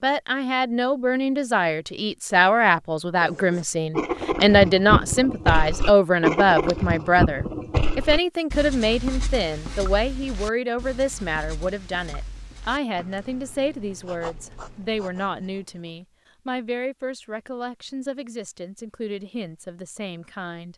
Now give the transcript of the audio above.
But I had no burning desire to eat sour apples without grimacing, and I did not sympathize over and above with my brother. If anything could have made him thin, the way he worried over this matter would have done it. I had nothing to say to these words. They were not new to me. My very first recollections of existence included hints of the same kind.